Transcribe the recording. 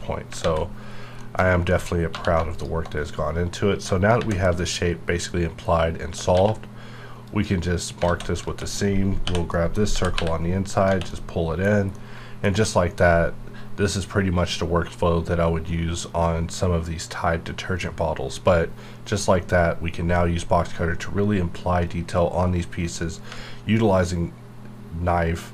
point. So I am definitely proud of the work that has gone into it. So now that we have this shape basically implied and solved, we can just mark this with the seam. We'll grab this circle on the inside, just pull it in, and just like that, this is pretty much the workflow that I would use on some of these Tide detergent bottles. But just like that, we can now use Box Cutter to really imply detail on these pieces, utilizing knife